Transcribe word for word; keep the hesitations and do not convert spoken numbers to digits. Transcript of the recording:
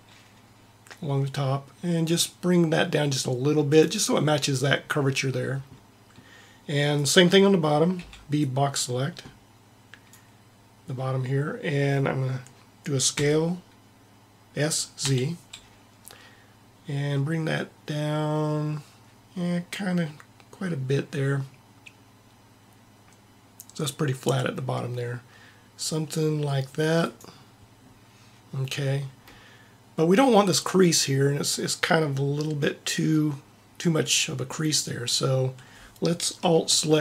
along the top, and just bring that down just a little bit, just so it matches that curvature there. And same thing on the bottom, B box select, the bottom here, and I'm going to do a scale S Z and bring that down, yeah, kind of quite a bit there. So that's pretty flat at the bottom there. Something like that. Okay. But we don't want this crease here, and it's, it's kind of a little bit too too much of a crease there. So let's Alt select